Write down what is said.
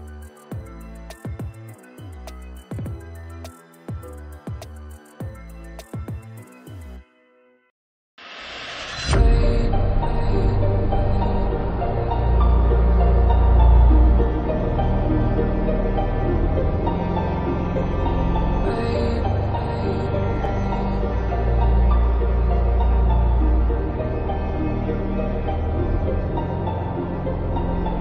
(no speech)